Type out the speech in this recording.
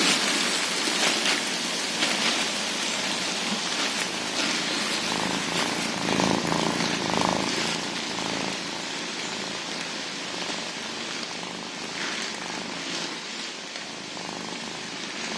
(no speech)